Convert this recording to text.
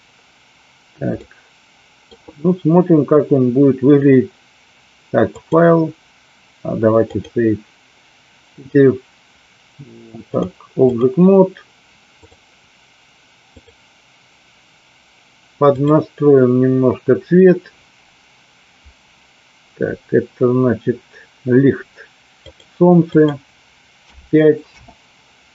Так. Ну, смотрим, как он будет выглядеть как файл. Давайте save. Теперь так, Object Mode. Поднастроим немножко цвет. Так, это значит лихт солнце 5.